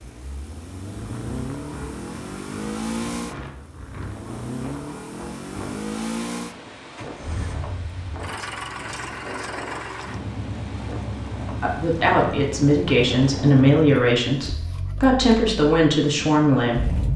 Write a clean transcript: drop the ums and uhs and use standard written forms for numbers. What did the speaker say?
Without its mitigations and ameliorations, God tempers the wind to the Schwarm lamb.